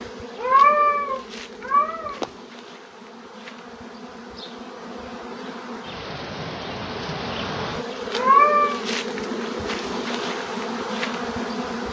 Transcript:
(no speech)